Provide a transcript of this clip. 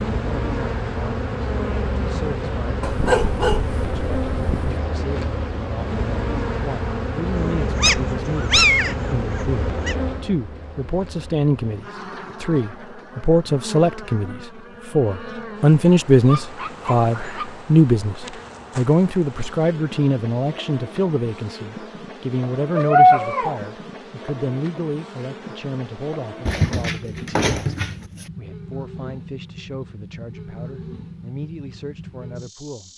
2. Reports of standing committees. 3. Reports of select committees. 4. Unfinished business. 5. New business. By going through the prescribed routine of an election to fill the vacancy, giving whatever notice is required, we could then legally elect the chairman to hold office while the vacancy lasted. We had 4 fine fish to show for the charge of powder, and immediately searched for another pool.